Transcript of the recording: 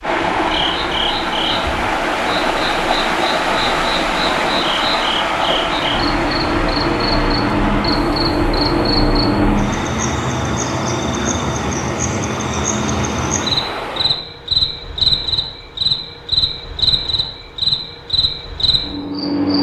(no speech)